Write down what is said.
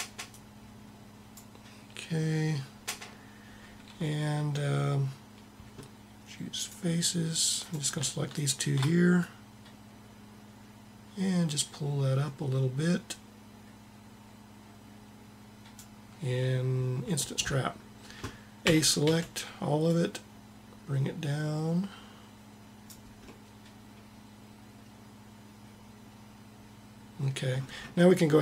Okay, and choose faces. I'm just going to select these two here and just pull that up a little bit in Instant Strap. Select all of it, bring it down, okay. Now we can go